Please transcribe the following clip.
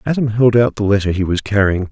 Adam held out the letter he was carrying